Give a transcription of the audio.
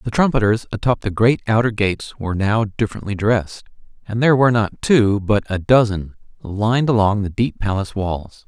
The trumpeters atop the great outer gates were now differently dressed, and there were not 2, but a dozen, lined along the deep palace walls.